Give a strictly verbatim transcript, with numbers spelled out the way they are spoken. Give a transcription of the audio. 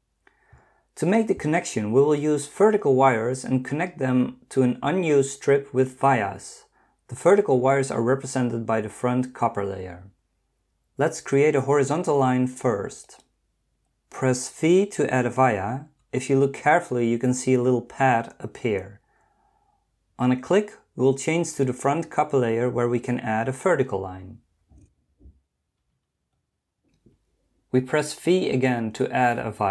To make the connection, we will use vertical wires and connect them to an unused strip with vias. The vertical wires are represented by the front copper layer. Let's create a horizontal line first. Press V to add a via. If you look carefully, you can see a little pad appear. On a click, we will change to the front copper layer where we can add a vertical line. We press V again to add a via.